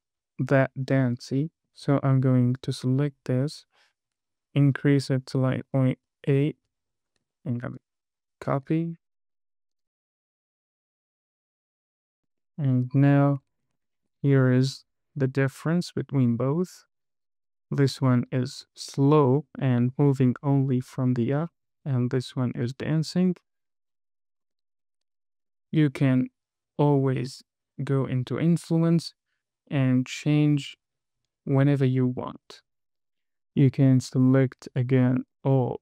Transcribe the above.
that density. So I'm going to select this, increase it to like 0.8, and copy. And now here is the difference between both. This one is slow and moving only from the up, and this one is dancing. You can always go into influence and change whenever you want. You can select again all